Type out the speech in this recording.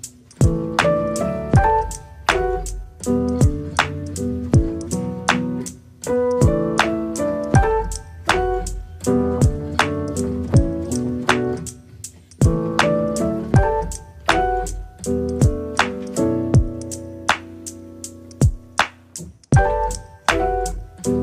(no speech)